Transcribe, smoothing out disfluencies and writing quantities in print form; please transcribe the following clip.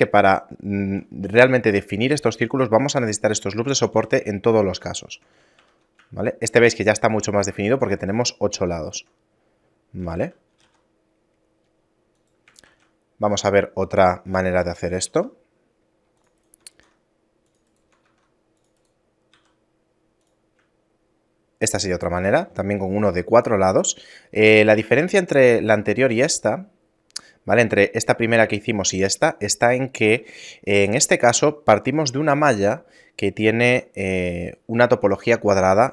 que para realmente definir estos círculos vamos a necesitar estos loops de soporte en todos los casos. ¿Vale? Este veis que ya está mucho más definido porque tenemos 8 lados. ¿Vale? Vamos a ver otra manera de hacer esto. Esta sería otra manera, también con uno de 4 lados. La diferencia entre la anterior y esta, ¿vale? Entre esta primera que hicimos y esta, está en que en este caso partimos de una malla que tiene una topología cuadrada